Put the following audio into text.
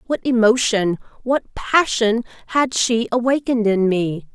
What emotion, what passion had she awakened in me?